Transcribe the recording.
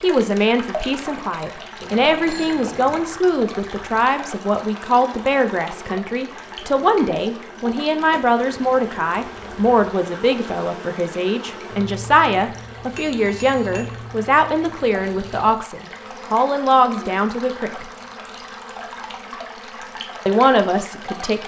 He was a man for peace and quiet, and everything was going smooth with the tribes of what we called the Bear Grass country, till one day, when he and my brothers Mordecai (Mord was a big fellow for his age) and Josiah, a few years younger, was out in the clearin' with the oxen, haulin' logs down to the crick. One of us could take